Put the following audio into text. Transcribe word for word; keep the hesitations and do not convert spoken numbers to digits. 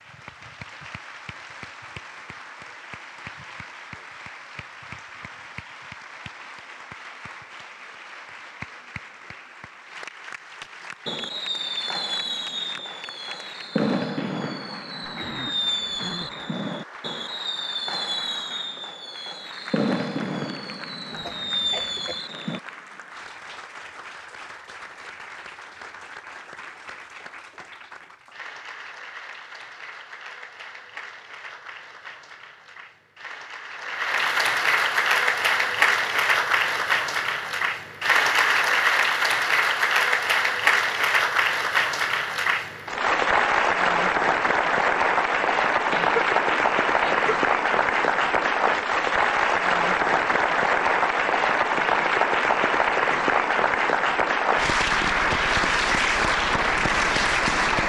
(no speech)